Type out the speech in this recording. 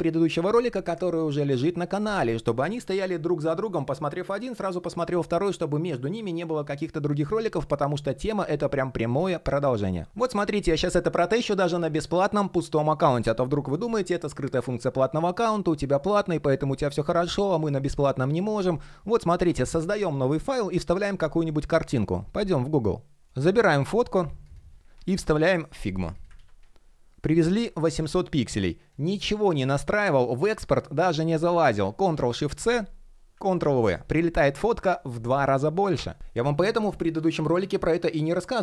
предыдущего ролика, который уже лежит на канале, чтобы они стояли друг за другом, посмотрев один, сразу посмотрел второй, чтобы между ними не было каких-то других роликов, потому что тема это прям прямое продолжение. Вот смотрите, я сейчас это протещу даже на бесплатном пустом аккаунте, а то вдруг вы думаете, это скрытая функция платного аккаунта, у тебя платный, поэтому у тебя все хорошо, а мы на бесплатном не можем. Вот смотрите, создаем новый файл и вставляем какую-нибудь картинку. Пойдем в Google. Забираем фотку и вставляем в Figma. Привезли 800 пикселей. Ничего не настраивал, в экспорт даже не залазил. Ctrl-Shift-C, Ctrl-V. Прилетает фотка в 2 раза больше. Я вам поэтому в предыдущем ролике про это и не рассказывал.